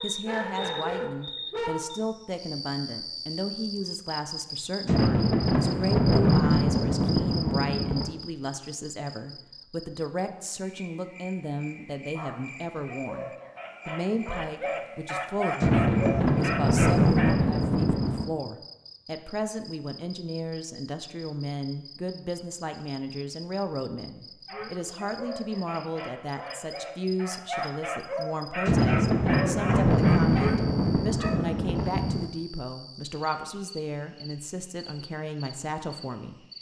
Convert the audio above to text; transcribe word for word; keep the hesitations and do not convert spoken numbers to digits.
His hair has whitened, but is still thick and abundant, and though he uses glasses for certain work, his gray blue eyes are as keen and bright and deeply lustrous as ever, with a direct, searching look in them that they have ever worn. The main pike, which is full of hair, is about seven and a half feet from the floor. At present, we want engineers, industrial men, good business-like managers, and railroad men. It is hardly to be marveled at that such views should elicit warm protest. Summed up with a comment, Mister When I came back to the depot, Mister Roberts was there and insisted on carrying my satchel for me.